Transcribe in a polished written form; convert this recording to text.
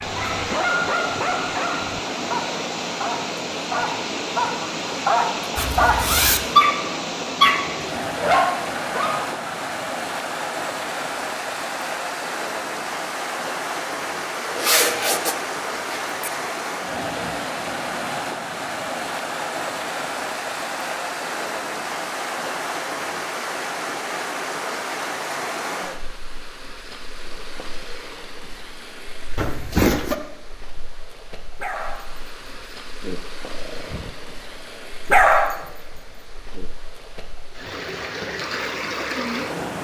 (no speech)